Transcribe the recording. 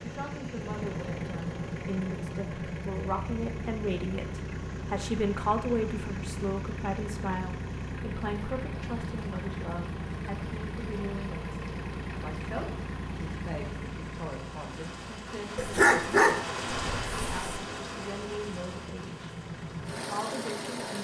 She felt as her mother would have done in the midst of both rocking it and raiding it, had she been called away before her slow, confiding smile, inclined perfect trust in her mother's love, had came to be near next. Myself, his face was torn haunted, all the vision and